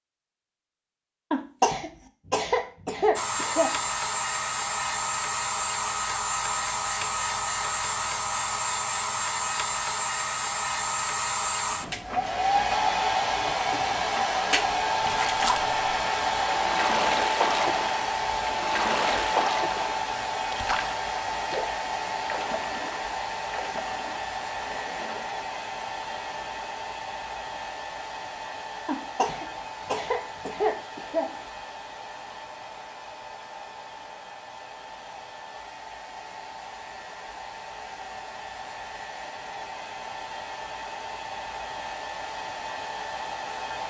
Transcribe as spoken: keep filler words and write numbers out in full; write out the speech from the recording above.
(no speech)